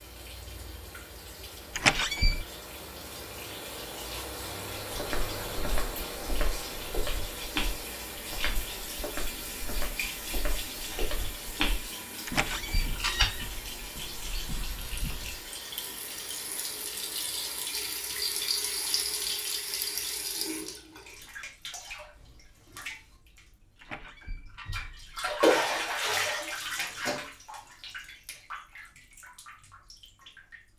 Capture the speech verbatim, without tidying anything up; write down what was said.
(no speech)